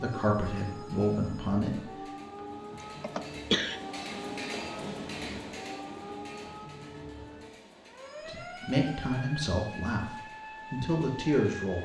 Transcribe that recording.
the carpet had woven upon it. To make Todd himself laugh until the tears rolled